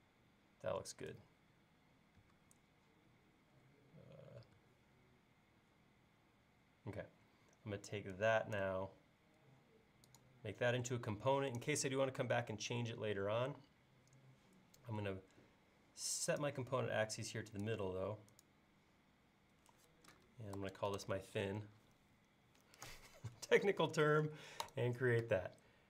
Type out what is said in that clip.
That looks good. Okay, I'm going to take that now, make that into a component. In case I do want to come back and change it later on, I'm going to set my component axes here to the middle though. And I'm going to call this my fin. Technical term, and create that.